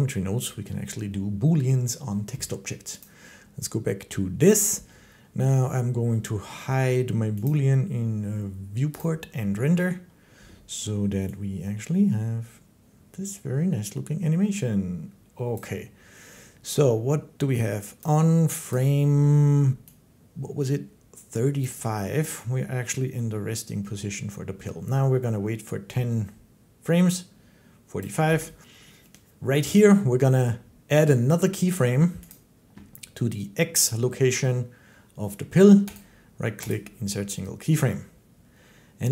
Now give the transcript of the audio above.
geometry nodes, we can actually do booleans on text objects. Let's go back to this. Now I'm going to hide my boolean in viewport and render so that we actually have this very nice looking animation. Okay, so what do we have on frame, what was it, 35? We're actually in the resting position for the pill. Now we're gonna wait for 10 frames, 45. Right here, we're gonna add another keyframe to the X location of the pill. Right click, insert single keyframe.